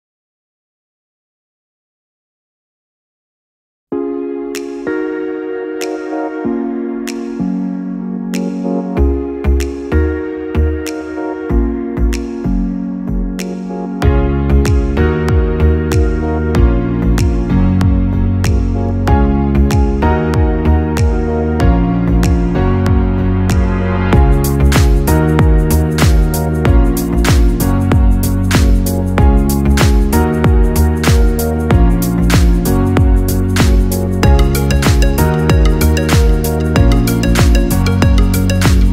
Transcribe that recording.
(no speech)